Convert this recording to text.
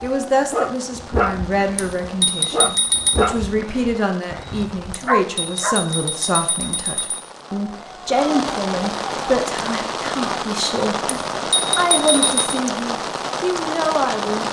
It was thus that Mrs. Prime read her recantation, which was repeated on that evening to Rachel with some little softening touch. Gentlemen, but I can't be sure. I want to see you. You know I will.